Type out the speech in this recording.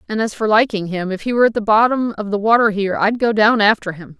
And as for liking him, if he were at the bottom of the water here, I'd go down after him.